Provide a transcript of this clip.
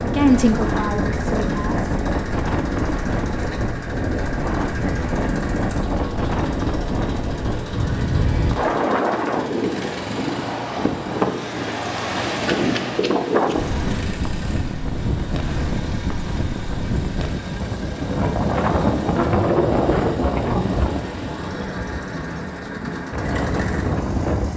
Counting of hours we have.